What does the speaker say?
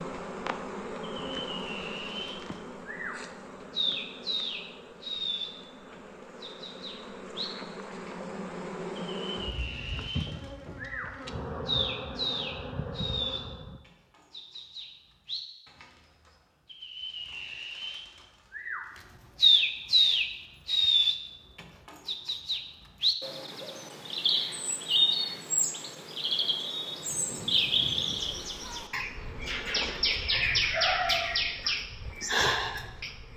(no speech)